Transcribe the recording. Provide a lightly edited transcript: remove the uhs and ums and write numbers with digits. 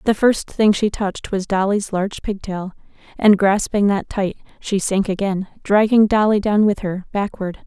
The first thing she touched was Dolly's large pigtail, and grasping that tight, she sank again, dragging Dolly down with her, backward.